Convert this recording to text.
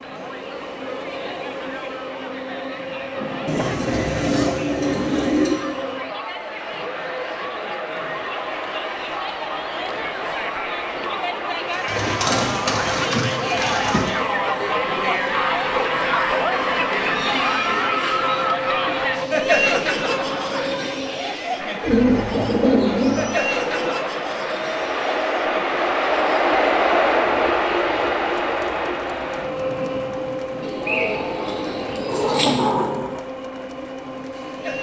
(no speech)